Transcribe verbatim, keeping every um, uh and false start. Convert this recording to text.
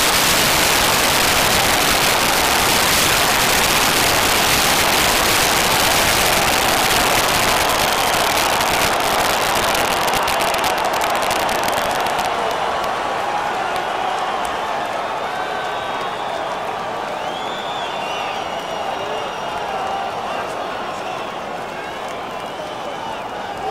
(no speech)